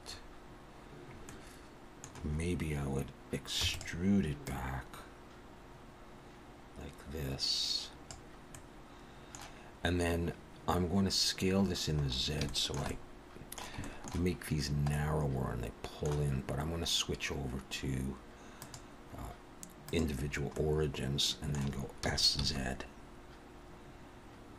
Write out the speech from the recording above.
maybe I would extrude it back like this. And then I'm going to scale this in the Z so I make these narrower and they pull in, but I'm going to switch over to individual origins and then go SZ.